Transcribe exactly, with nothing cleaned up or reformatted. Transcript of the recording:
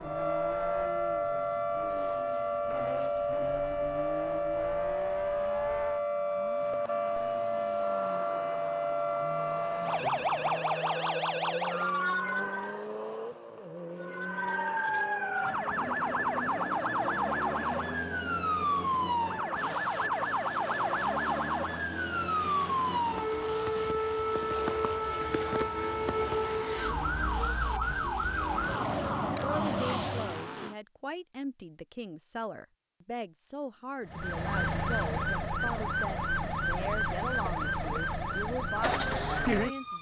Before the day closed, he had quite emptied the king's cellar. He begged so hard to be allowed to go that his father said, "There, get along with you. You will buy your experience